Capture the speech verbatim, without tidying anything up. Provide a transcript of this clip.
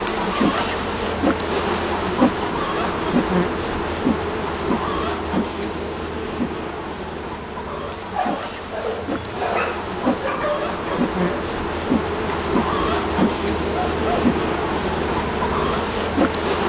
(no speech)